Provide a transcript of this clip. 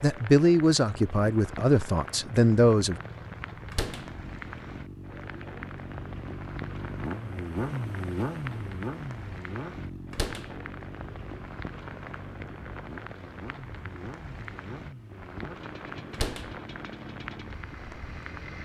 that Billy was occupied with other thoughts than those of